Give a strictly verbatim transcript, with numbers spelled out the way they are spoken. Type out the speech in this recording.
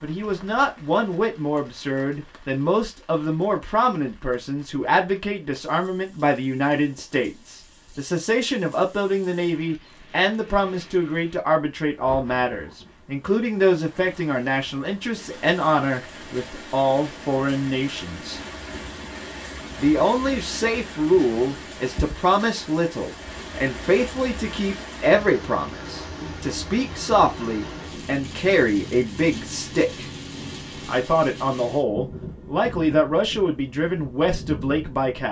but he was not one whit more absurd than most of the more prominent persons who advocate disarmament by the United States, the cessation of upbuilding the Navy, and the promise to agree to arbitrate all matters, including those affecting our national interests and honor, with all foreign nations. The only safe rule is to promise little, and faithfully to keep every promise, to speak softly, and carry a big stick. I thought it, on the whole, likely that Russia would be driven west of Lake Baikal.